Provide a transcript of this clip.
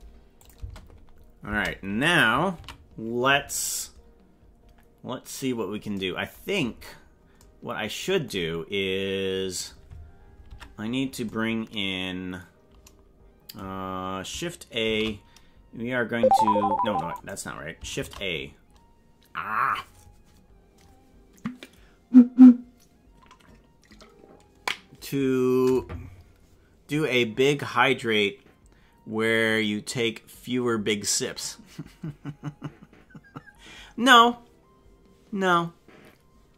Alright, now let's see what we can do. I think what I should do is I need to bring in Shift A. We are going to... No, that's not right. Shift A. Ah! To do a big hydrate where you take fewer big sips. No.